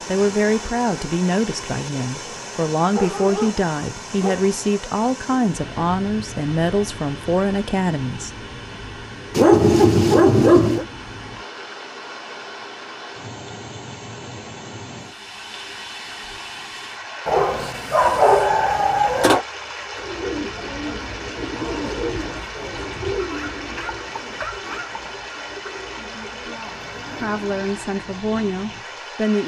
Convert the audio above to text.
They were very proud to be noticed by him, for long before he died, he had received all kinds of honors and medals from foreign academies. Traveler in central Borneo, then the